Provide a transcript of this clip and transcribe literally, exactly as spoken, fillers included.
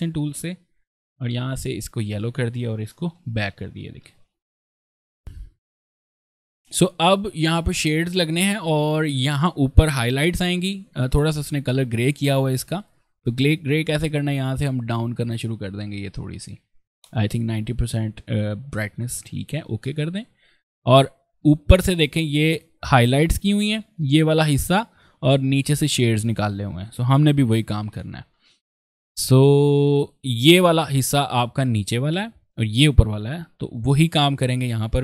हैं टूल से और यहाँ से इसको येलो कर दिया और इसको बैक कर दिया। देखिए सो so, अब यहाँ पर शेड्स लगने हैं और यहाँ ऊपर हाईलाइट्स आएंगी। थोड़ा सा उसने कलर ग्रे किया हुआ है इसका, तो ग्रे ग्रे कैसे करना है, यहाँ से हम डाउन करना शुरू कर देंगे। ये थोड़ी सी I think ninety percent brightness ठीक है, ओके कर दें। और ऊपर से देखें ये हाईलाइट्स की हुई हैं ये वाला हिस्सा और नीचे से शेड्स निकाले हुए हैं। सो so, हमने भी वही काम करना है। सो so, ये वाला हिस्सा आपका नीचे वाला है और ये ऊपर वाला है, तो वही काम करेंगे यहाँ पर।